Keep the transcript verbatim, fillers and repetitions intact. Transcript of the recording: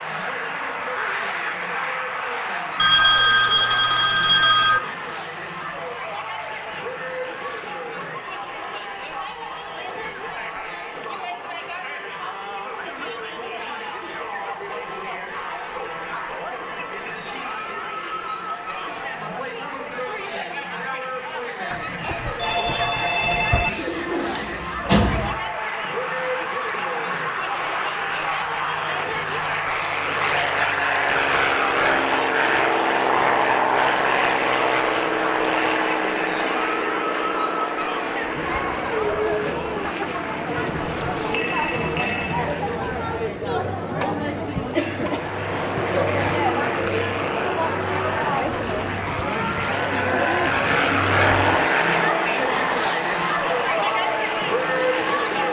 (no speech)